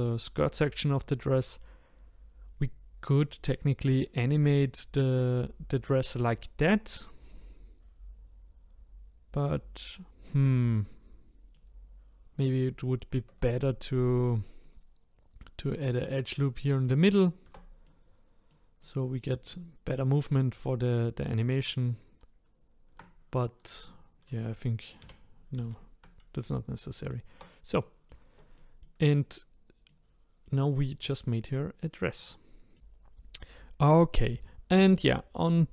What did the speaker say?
the skirt section of the dress, we could technically animate the dress like that. But maybe it would be better to add an edge loop here in the middle, so we get better movement for the animation. But yeah, I think no, that's not necessary. So, and now we just made here a dress. Okay, and yeah, on